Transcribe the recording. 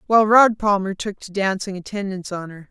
while Rod Palmer took to dancing attendance on her.